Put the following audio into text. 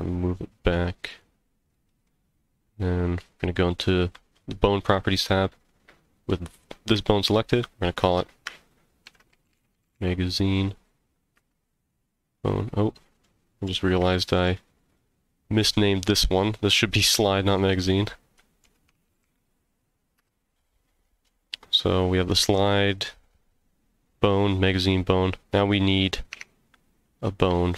Move it back. And we're going to go into the bone properties tab. With this bone selected, we're going to call it magazine bone. Oh, I just realized I misnamed this one. This should be slide, not magazine. So we have the slide bone, magazine bone. Now we need a bone